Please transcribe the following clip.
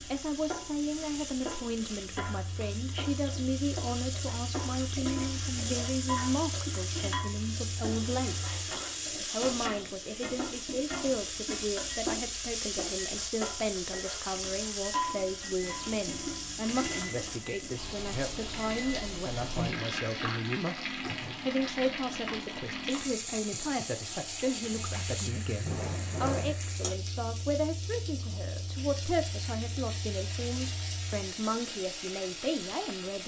As I was saying, I had an appointment with my friend. She does me the honor to ask my opinion on some very remarkable specimens of old lace. Her mind was evidently so filled with the words that I had spoken to him, and still bent on discovering what those words meant. I must investigate this when I have the time, and when I find myself in Lima. Having so far settled the question to his own entire satisfaction, he looked up at me again. Our excellent Starkweather has written to her. To what purpose I have not been informed. Friend Monkey as you may be, I am ready